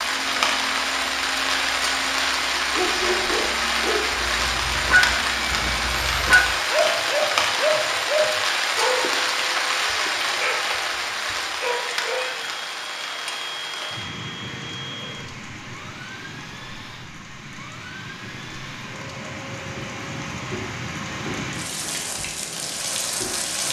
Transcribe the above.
(no speech)